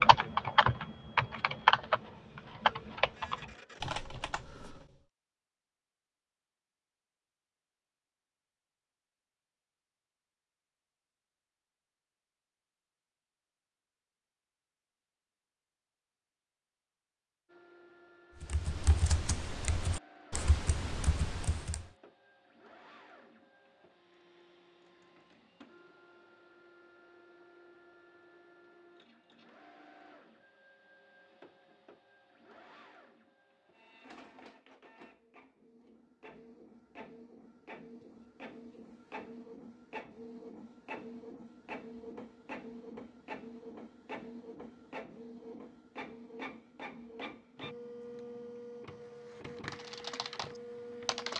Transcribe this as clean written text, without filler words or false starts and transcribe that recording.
(no speech)